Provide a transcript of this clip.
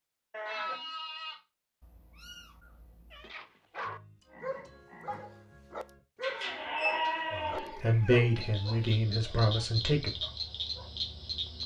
And bade him redeem his promise and take it.